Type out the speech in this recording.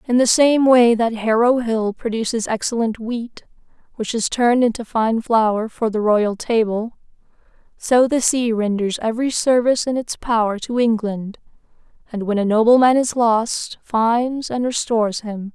in the same way that Harrow Hill produces excellent wheat, which is turned into fine flour for the royal table, so the sea renders every service in its power to England, and when a nobleman is lost, finds and restores him.